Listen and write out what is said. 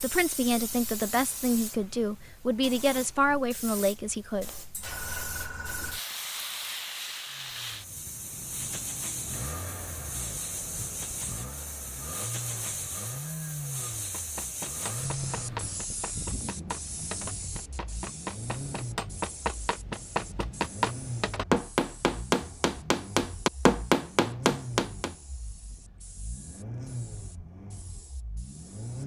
The prince began to think that the best thing he could do would be to get as far away from the lake as he could.